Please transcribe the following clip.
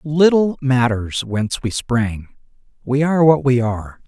Little matters whence we sprang. We are what we are.